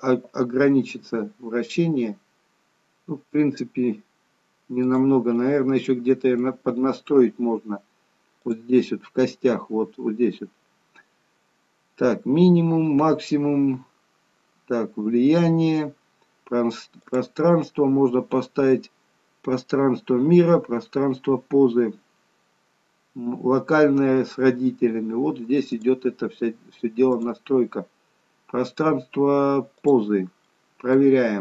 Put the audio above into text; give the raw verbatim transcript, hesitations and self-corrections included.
ограничится вращение. Ну, в принципе, не намного. Наверное, еще где-то поднастроить можно. Вот здесь вот в костях. Вот, вот здесь вот. Так, минимум, максимум. Так, влияние. Пространство. Можно поставить пространство мира, пространство позы. Локальное с родителями. Вот здесь идет это все, все дело настройка. Пространство позы. Проверяем.